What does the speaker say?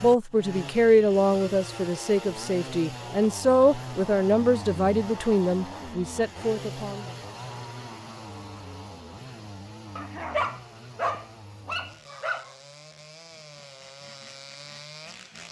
Both were to be carried along with us for the sake of safety, and so, with our numbers divided between them, we set forth upon them.